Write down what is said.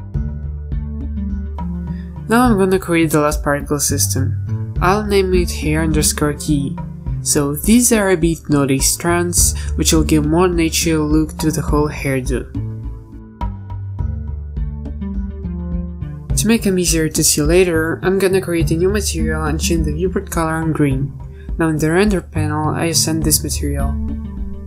Now I'm gonna create the last particle system. I'll name it hair_key. So these are a bit naughty strands, which will give more natural look to the whole hairdo. To make them easier to see later, I'm gonna create a new material and change the viewport color on green. Now in the render panel, I ascend this material.